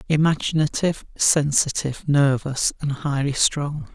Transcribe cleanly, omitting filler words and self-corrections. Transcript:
imaginative, sensitive, nervous and highly strung.